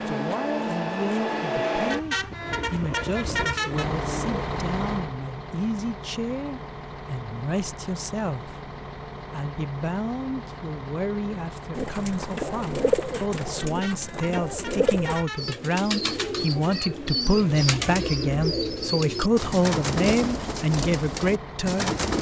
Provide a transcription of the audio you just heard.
So while you were in the park, you might just as well sit down in an easy chair and rest yourself. I'll be bound to worry after coming so far. Saw the swine's tail sticking out of the ground. He wanted to pull them back again, so he caught hold of them and gave a great tug